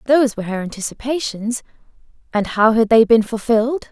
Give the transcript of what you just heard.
Those were her anticipations. And how had they been fulfilled?